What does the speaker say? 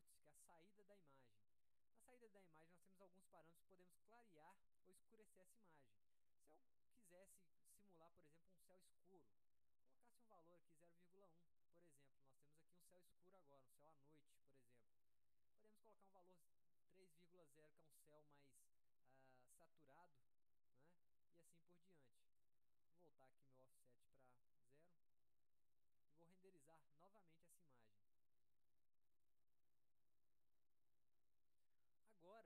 soft, que é a saída da imagem. Na saída da imagem nós temos alguns parâmetros que podemos clarear ou escurecer essa imagem. Se eu quisesse simular, por exemplo, um céu escuro, colocasse um valor aqui 0,1, por exemplo, nós temos aqui um céu escuro agora, um céu à noite, por exemplo. Podemos colocar um valor 3,0, que é um céu mais saturado, né? E assim por diante. Vou voltar aqui meu offset para 0 e vou renderizar novamente essa imagem. Agora